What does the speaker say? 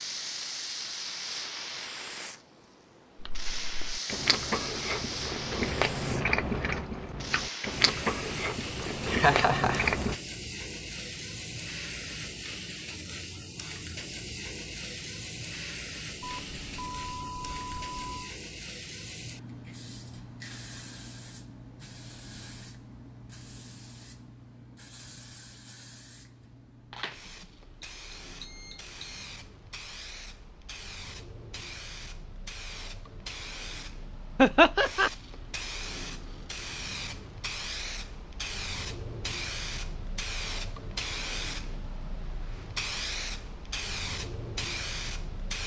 (no speech)